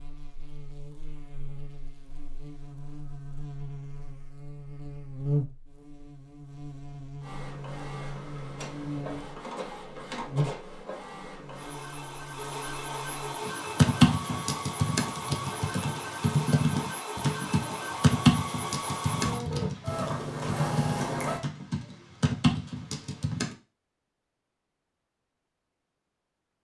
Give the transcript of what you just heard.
(no speech)